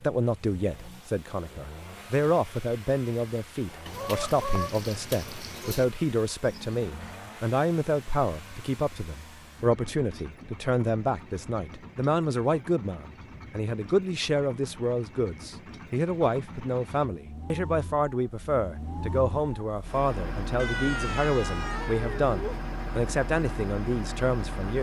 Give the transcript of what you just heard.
"That will not do yet," said Connachar. "They are off without bending of their feet, or stopping of their step, without heed or respect to me, and I am without power to keep up to them, or opportunity to turn them back this night." The man was a right good man, and he had a goodly share of this world's goods. He had a wife, but no family. Later by far do we prefer to go home to our father and tell the deeds of heroism we have done, and accept anything on these terms from you.